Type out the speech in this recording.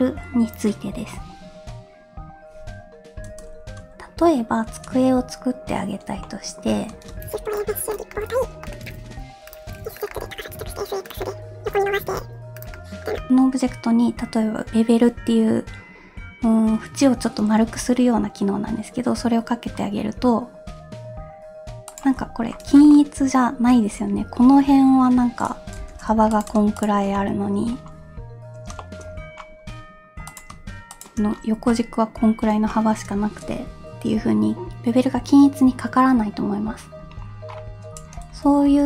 ルについてです。例えば机を作ってあげたいとして、このオブジェクトに例えばベベルっていう縁をちょっと丸くするような機能なんですけど、それをかけてあげると、なんかこれ均一じゃないですよね。この辺はなんか幅がこんくらいあるのに、この横軸はこんくらいの幅しかなくてっていう風にベベルが均一にかからないと思います。そういう